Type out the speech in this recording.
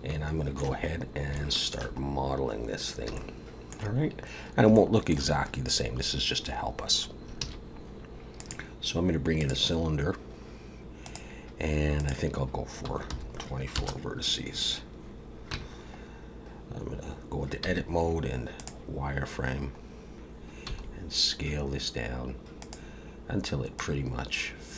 And I'm going to go ahead and start modeling this thing. All right, and it won't look exactly the same. This is just to help us. So I'm going to bring in a cylinder, and I think I'll go for 24 vertices. I'm going to go into edit mode and wireframe and scale this down until it pretty much